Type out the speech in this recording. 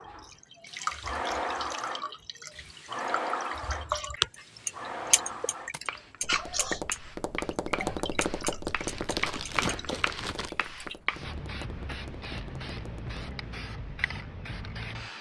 (no speech)